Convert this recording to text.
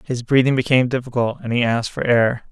His breathing became difficult, and he asked for air.